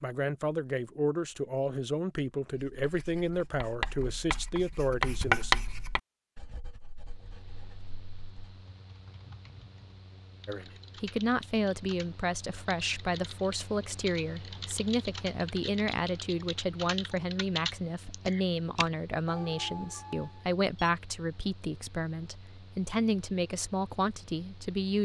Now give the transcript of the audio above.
My grandfather gave orders to all his own people to do everything in their power to assist the authorities in the area. He could not fail to be impressed afresh by the forceful exterior, significant of the inner attitude which had won for Henry Maxineff a name honored among nations. I went back to repeat the experiment, intending to make a small quantity to be used